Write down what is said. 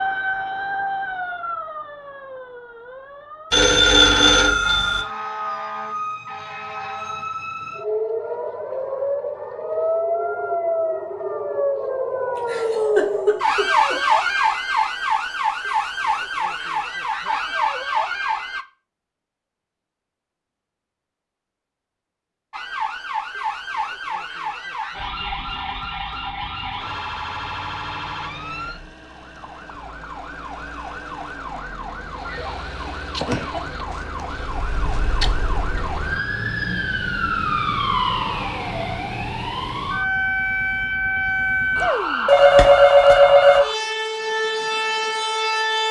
(no speech)